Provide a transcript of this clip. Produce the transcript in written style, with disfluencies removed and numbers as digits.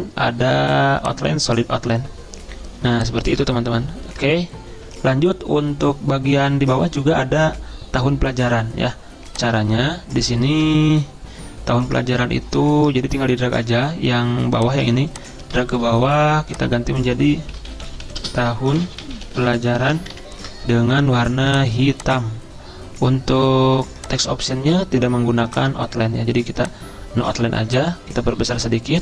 ada outline, solid outline. Nah, seperti itu teman-teman. Oke, lanjut untuk bagian di bawah juga ada tahun pelajaran ya. Caranya di sini tahun pelajaran itu jadi tinggal di drag aja, yang bawah yang ini drag ke bawah, kita ganti menjadi tahun pelajaran dengan warna hitam. Untuk text optionnya tidak menggunakan outline ya, jadi kita no outline aja, kita perbesar sedikit.